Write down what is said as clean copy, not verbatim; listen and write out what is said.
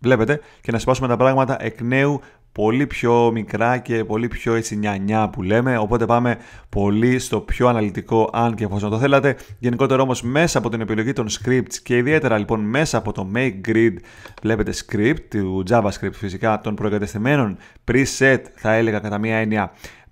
Βλέπετε, και να σπάσουμε τα πράγματα εκ νέου πολύ πιο μικρά και πολύ πιο έτσι νιανιά που λέμε, οπότε πάμε πολύ στο πιο αναλυτικό αν και εφόσον το θέλατε. Γενικότερα όμως μέσα από την επιλογή των scripts και ιδιαίτερα λοιπόν μέσα από το Make Grid, βλέπετε script του JavaScript φυσικά των προεγκατεστημένων preset, θα έλεγα κατά μία έννοια